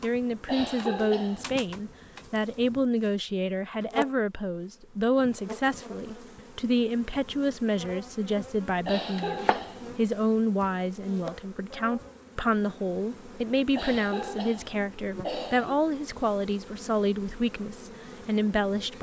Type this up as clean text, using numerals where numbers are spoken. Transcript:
during the Prince's abode in Spain, that able negotiator had ever opposed, though unsuccessfully, to the impetuous measures suggested by Buckingham, his own wise and well-tempered counsellor. Upon the whole, it may be pronounced of his character that all his qualities were sullied with weakness and embellished